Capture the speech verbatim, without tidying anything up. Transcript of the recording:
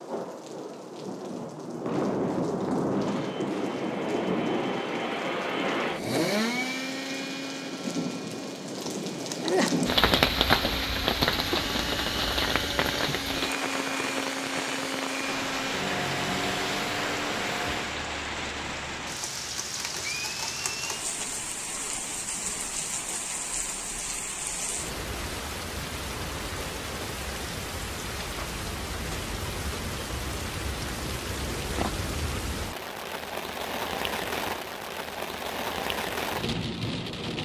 (no speech)